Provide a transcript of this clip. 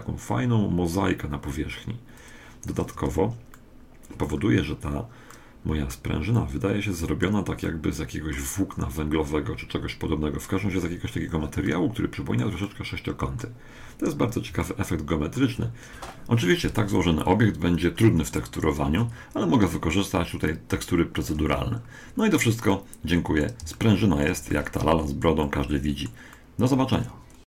taką fajną mozaikę na powierzchni. Dodatkowo powoduje, że ta moja sprężyna wydaje się zrobiona tak jakby z jakiegoś włókna węglowego czy czegoś podobnego, w każdym razie z jakiegoś takiego materiału, który przypomina troszeczkę sześciokąty. To jest bardzo ciekawy efekt geometryczny. Oczywiście tak złożony obiekt będzie trudny w teksturowaniu, ale mogę wykorzystać tutaj tekstury proceduralne. No i to wszystko. Dziękuję. Sprężyna jest jak ta lala z brodą, każdy widzi. Do zobaczenia.